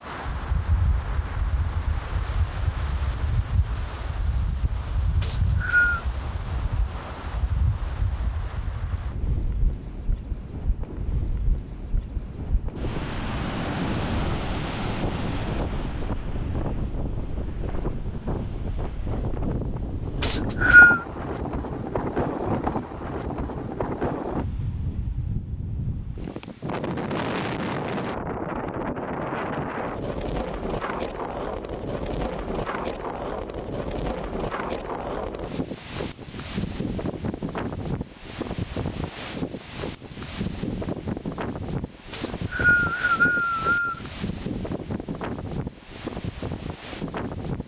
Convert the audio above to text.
(no speech)